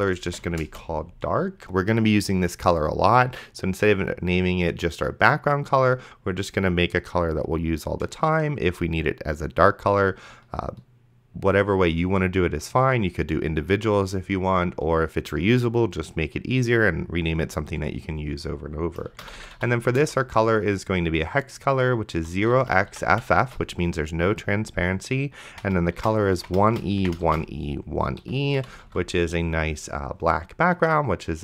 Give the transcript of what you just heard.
is just going to be called dark. We're going to be using this color a lot, so instead of naming it just our background color, we're just going to make a color that we'll use all the time if we need it as a dark color. Whatever way you want to do it is fine. You could do individuals if you want, or if it's reusable, just make it easier and rename it something that you can use over and over. And then for this, our color is going to be a hex color, which is 0xFF, which means there's no transparency. And then the color is 1E, 1E, 1E, which is a nice black background, which is